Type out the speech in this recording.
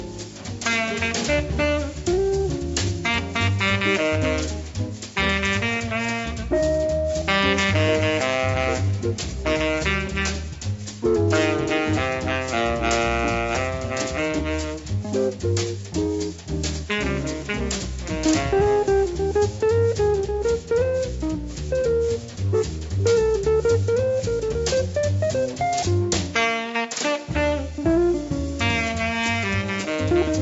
(no speech)